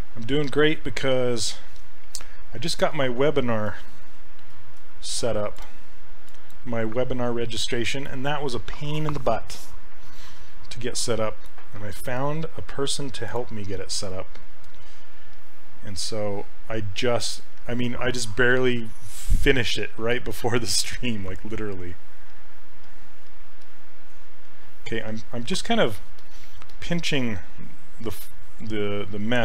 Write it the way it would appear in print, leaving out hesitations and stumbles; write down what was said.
I'm doing great because I just got my webinar set up, my webinar registration, and that was a pain in the butt to get set up, and I found a person to help me get it set up. And so I just barely finished it right before the stream, like literally. Okay, I'm just kind of pinching the mesh